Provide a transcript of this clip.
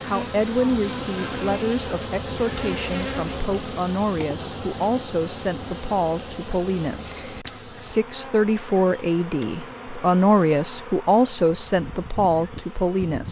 How Edwin received letters of exhortation from Pope Honorius, who also sent the pall to Paulinus. 634 A.D. Honorius, who also sent the pall to Paulinus.